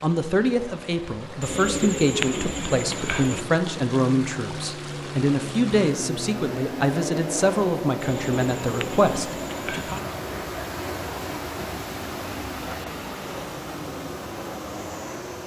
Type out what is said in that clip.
On the 30th of April, the first engagement took place between the French and Roman troops, and in a few days subsequently I visited several of my countrymen at their request.